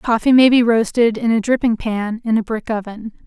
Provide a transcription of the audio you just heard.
Coffee may be roasted in a dripping pan in a brick oven.